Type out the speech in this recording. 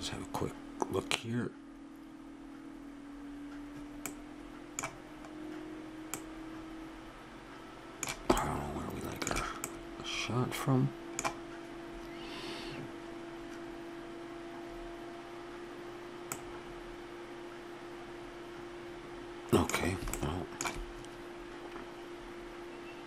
Let's have a quick look here. I don't know where we like our shot from. Okay, well,